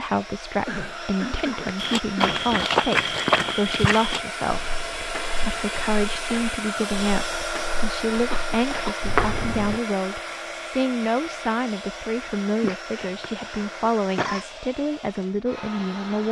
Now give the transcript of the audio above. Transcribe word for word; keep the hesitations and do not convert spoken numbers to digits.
held the strap, intent on keeping her aunt safe, though she lost herself. But her courage seemed to be giving out, and she looked anxiously up and down the road, seeing no sign of the three familiar figures she had been following as steadily as a little Indian on the wall.